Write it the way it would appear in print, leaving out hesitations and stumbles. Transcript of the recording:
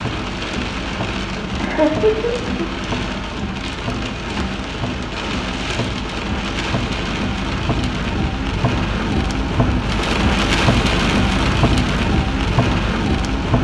(no speech)